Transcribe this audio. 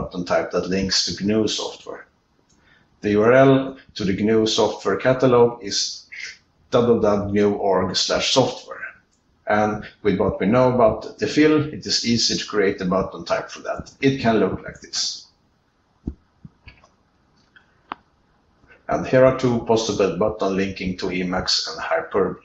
button type that links to GNU software. The URL to the GNU software catalog is www.gnu.org/software. And with what we know about the fill, it is easy to create a button type for that. It can look like this. And here are two possible button linking to Emacs and Hyper-V.